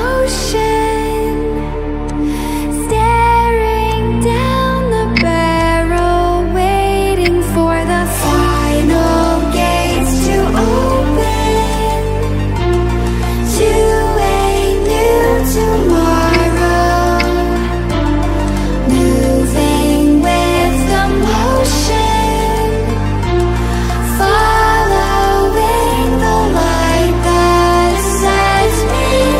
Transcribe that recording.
(no speech)